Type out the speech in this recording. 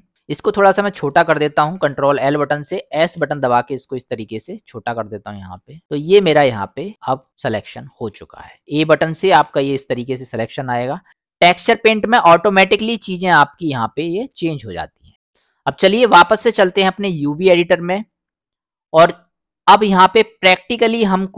इसको थोड़ा सा मैं छोटा कर देता हूँ कंट्रोल L बटन से, S बटन दबा के इसको इस तरीके से छोटा कर देता हूँ यहाँ पे। तो ये मेरा यहाँ पे अब सिलेक्शन हो चुका है। A बटन से आपका ये इस तरीके से सिलेक्शन आएगा। टेक्सचर पेंट में ऑटोमेटिकली चीजें आपकी यहाँ पे ये चेंज हो जाती हैं। अब चलिए वापस से चलते हैं अपने UV एडिटर में और अब यहाँ पे प्रैक्टिकली हम